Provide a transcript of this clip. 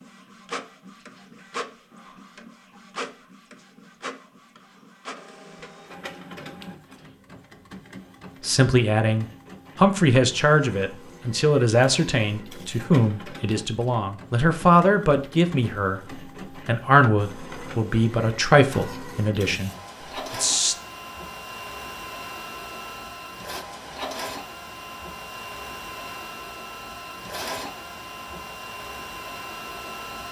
Simply adding, Humphrey has charge of it until it is ascertained to whom it is to belong. Let her father but give me her, and Arnwood will be but a trifle in addition.